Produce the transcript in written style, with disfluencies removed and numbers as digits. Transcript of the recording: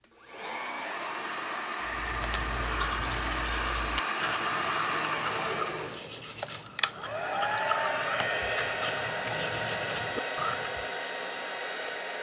(no speech)